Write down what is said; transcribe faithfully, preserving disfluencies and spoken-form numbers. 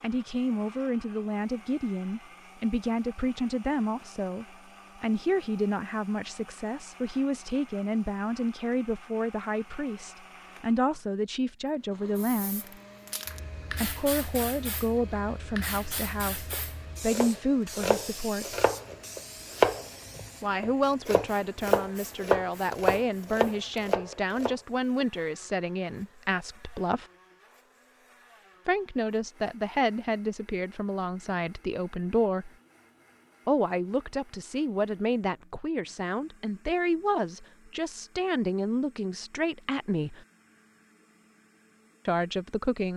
And he came over into the land of Gideon, and began to preach unto them also. And here he did not have much success, for he was taken and bound and carried before the high priest, and also the chief judge over the land. And Korihor did go about from house to house, begging food for his support. Why, who else would try to turn on Mister Darrell that way and burn his shanties down just when winter is setting in? Asked Bluff. Frank noticed that the head had disappeared from alongside the open door. Oh, I looked up to see what had made that queer sound, and there he was, just standing and looking straight at me. Charge of the cooking.